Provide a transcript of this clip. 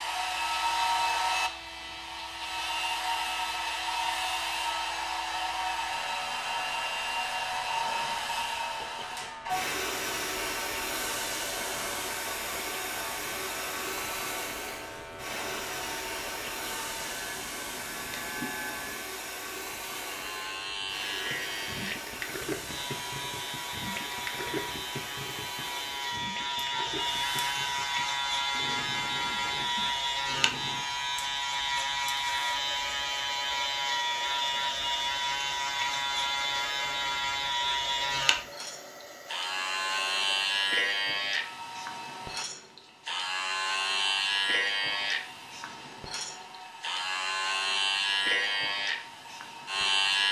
(no speech)